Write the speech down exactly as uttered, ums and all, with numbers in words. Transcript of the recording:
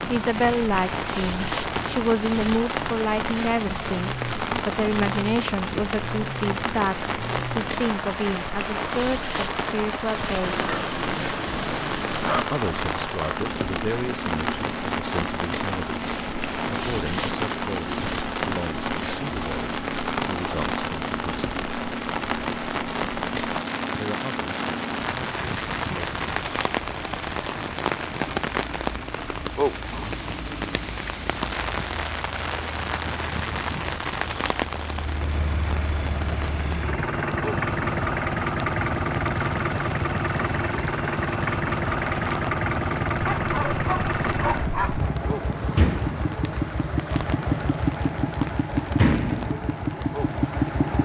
Isabel liked Jane. She was in the mood for liking everything, but her imagination was a good deal taxed to think of him as a source of spiritual aid. Others subscribed it to the various natures of the sensible universe, according as such quality belongs to the simple world or results from complexity. There are others which besides this believe in Oh.